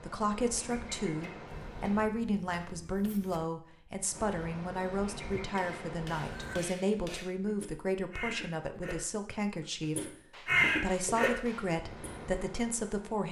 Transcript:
The clock had struck 2, and my reading lamp was burning low and sputtering when I rose to retire for the night. I was enabled to remove the greater portion of it with a silk handkerchief, but I saw with regret that the tints of the forehead